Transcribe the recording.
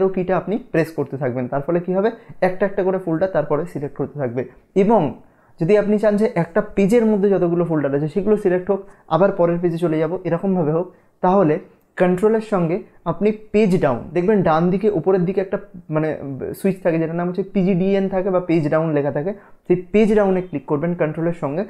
তো কিটা আপনি প্রেস করতে থাকবেন, তার ফলে কী হবে একটা একটা করে ফোল্ডার তারপরে সিলেক্ট করতে থাকবে। এবং যদি আপনি চান যে একটা পেজের মধ্যে যতগুলো ফোল্ডার আছে সেগুলো সিলেক্ট হোক, আবার পরের পেজে চলে যাব এরকমভাবে হোক, তাহলে কন্ট্রোলের সঙ্গে আপনি পেজ ডাউন দেখবেন, ডান দিকে উপরের দিকে একটা মানে সুইচ থাকে যেটার নাম হচ্ছে PGDN থাকে বা পেজ ডাউন লেখা থাকে, সেই পেজ ডাউনে ক্লিক করবেন কন্ট্রোলের সঙ্গে।